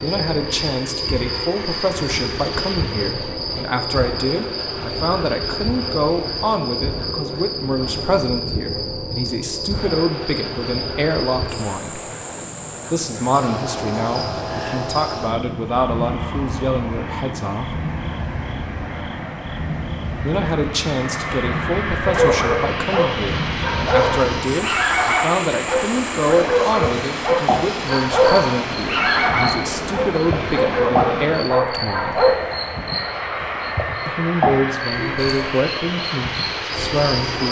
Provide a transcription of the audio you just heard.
Then I had a chance to get a full professorship by coming here, and after I did, I found that I couldn't go on with it because Whitmer's president here, and he's a stupid old bigot with an airlock mind. This is modern history now. We can talk about it without a lot of fools yelling their heads off. Then I had a chance to get a full professorship by coming here, and after I did, I found that I couldn't go on with it because Whitmer's president here, and he's a stupid old bigot with an airlocked mind. Hummingbirds vibrated correctly, swearing